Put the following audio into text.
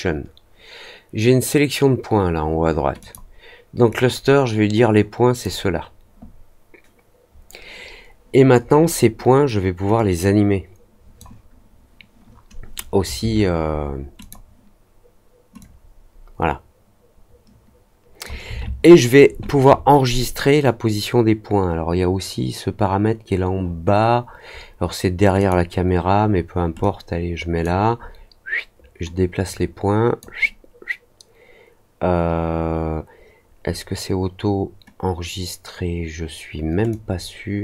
J'ai une sélection de points là en haut à droite. Dans cluster, je vais dire les points, c'est ceux-là. Et maintenant, ces points, je vais pouvoir les animer. Aussi, voilà. Et je vais pouvoir enregistrer la position des points. Alors, il y a aussi ce paramètre qui est là en bas. Alors, c'est derrière la caméra, mais peu importe. Allez, je mets là. Je déplace les points. Est-ce que c'est auto-enregistré? Je suis même pas sûr.